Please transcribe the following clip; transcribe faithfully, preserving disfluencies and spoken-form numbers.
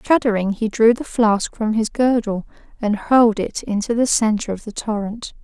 Shuddering, he drew the flask from his girdle and hurled it into the centre of the torrent.